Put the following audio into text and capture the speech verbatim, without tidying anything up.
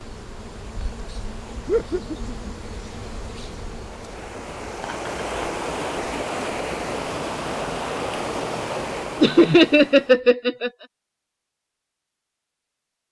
(no speech)